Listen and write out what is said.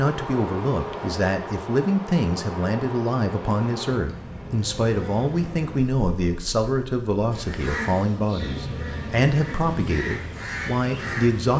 not to be overlooked is that if living things have landed alive upon this earth, in spite of all we think we know of the accelerative velocity of falling bodies, and have propagated, why, the exhaustive